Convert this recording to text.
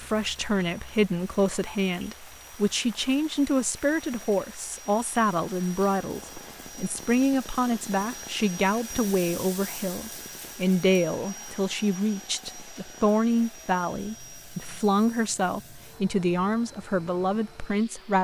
fresh turnip hidden close at hand, which she changed into a spirited horse, all saddled and bridled, and springing upon its back, she galloped away over hill and dale till she reached the thorny valley, and flung herself into the arms of her beloved Prince Rattles.